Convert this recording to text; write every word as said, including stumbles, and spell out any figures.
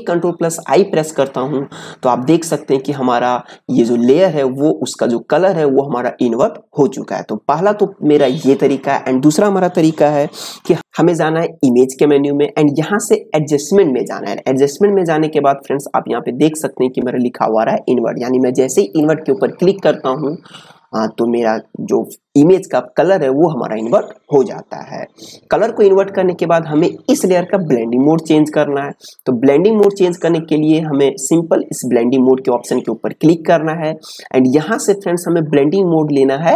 Control plus आई press करता हूं तो आप देख सकते हैं कि हमारा ये जो लेयर है वो उसका जो कलर है वो हमारा इन्वर्ट हो चुका है। तो पहला तो मेरा ये तरीका है एंड दूसरा हमारा तरीका है कि हमें जाना है इमेज के मेन्यू में एंड यहाँ से एडजस्टमेंट में जाना है। एडजस्टमेंट में जाने के बाद फ्रेंड्स आप यहाँ पे देख सकते हैं कि मेरा लिखा हुआ है इन्वर्ट, यानी मैं जैसे ही इन्वर्ट के ऊपर क्लिक करता हूँ हाँ तो मेरा जो इमेज का कलर है वो हमारा इन्वर्ट हो जाता है। कलर को इन्वर्ट करने के बाद हमें इस लेयर का ब्लेंडिंग मोड चेंज करना है। तो ब्लेंडिंग मोड चेंज करने के लिए हमें सिंपल इस ब्लेंडिंग मोड के ऑप्शन के ऊपर क्लिक करना है एंड यहाँ से फ्रेंड्स हमें ब्लेंडिंग मोड लेना है